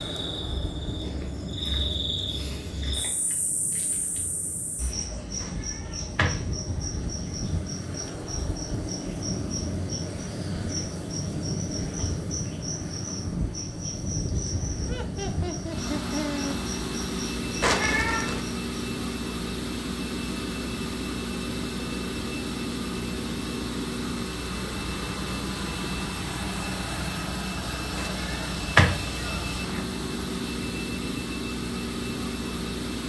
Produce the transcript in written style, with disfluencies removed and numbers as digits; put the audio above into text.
(no speech)